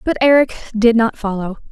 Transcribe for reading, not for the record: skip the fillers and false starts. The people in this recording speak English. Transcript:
But Eric did not follow.